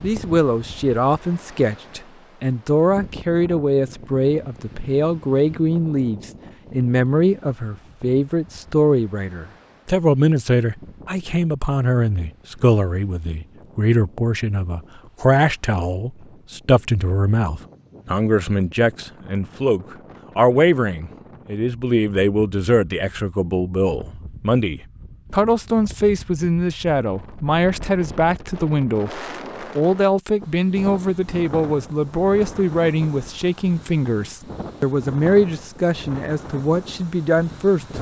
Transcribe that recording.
These willows she had often sketched, and Dora carried away a spray of the pale grey-green leaves in memory of her favourite story writer. Several minutes later I came upon her in the scullery with the greater portion of a crash towel stuffed into her mouth. Congressman Jex and Fluke are wavering. It is believed they will desert the execrable bill Monday. Cuddlestone's face was in the shadow. Myers had his back to the window. Old Elphick, bending over the table, was laboriously writing with shaking fingers. There was a merry discussion as to what should be done first